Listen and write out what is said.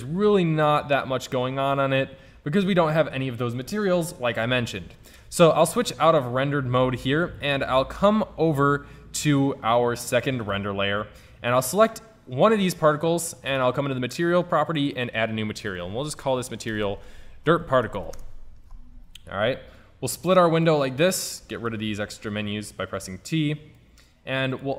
really not that much going on it because we don't have any of those materials like I mentioned. So I'll switch out of rendered mode here and I'll come over to our second render layer and I'll select one of these particles and I'll come into the material property and add a new material. And we'll just call this material dirt particle. All right, we'll split our window like this, get rid of these extra menus by pressing T, and we'll